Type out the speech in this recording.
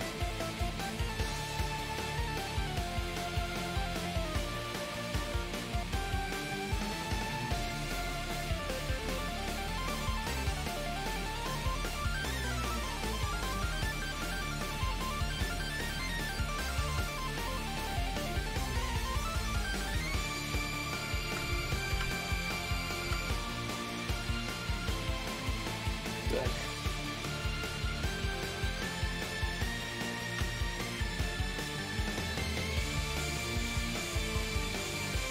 Так.